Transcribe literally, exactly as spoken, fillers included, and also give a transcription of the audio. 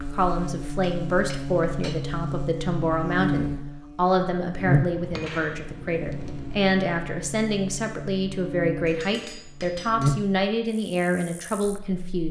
Columns of flame burst forth near the top of the Tomboro mountain, all of them apparently within the verge of the crater. And after ascending separately to a very great height, their tops united in the air in a troubled, confused